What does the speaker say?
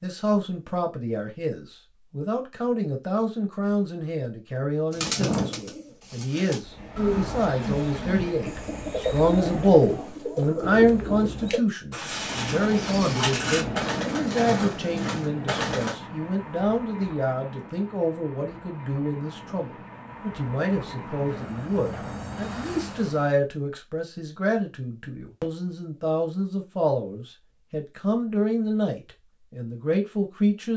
This house and property are his, without counting 1,000 crowns in hand to carry on his business with. And he is, besides, only 38, strong as a bull, with an iron constitution, and very fond of his business. In his agitation and distress he went down to the yard to think over what he could do in this trouble, which you might have supposed that he would at least desire to express his gratitude to you. Thousands and thousands of followers had come during the night, and the grateful creatures